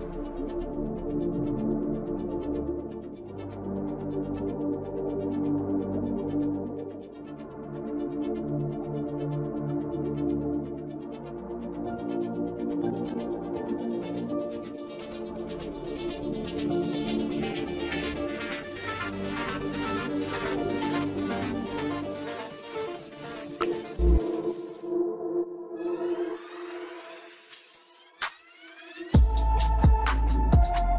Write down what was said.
(no speech)